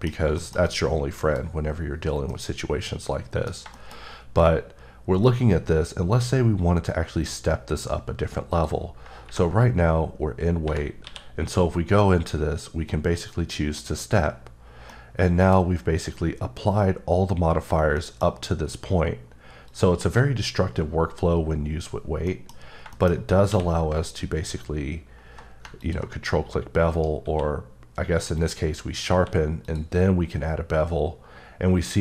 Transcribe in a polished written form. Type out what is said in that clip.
because that's your only friend whenever you're dealing with situations like this. But we're looking at this, and let's say we wanted to actually step this up a different level. So right now we're in weight, and so if we go into this, we can basically choose to step. And now we've basically applied all the modifiers up to this point. So it's a very destructive workflow when used with weight, but it does allow us to basically, you know, control click bevel, or I guess in this case we sharpen, and then we can add a bevel, and we see